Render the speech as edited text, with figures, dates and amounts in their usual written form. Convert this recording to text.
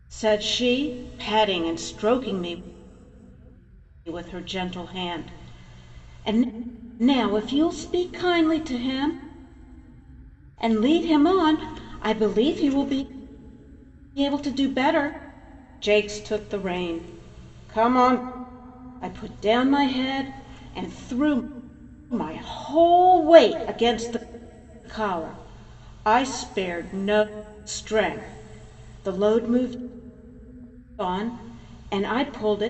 said she, patting and stroking me with her gentle hand. "And now, if you'll speak kindly to him and lead him on, I believe he will be able to do better." Jakes took the rein. "Come on." I put down my head and threw my whole weight against the collar. I spared no strength. The load moved on, and I pulled it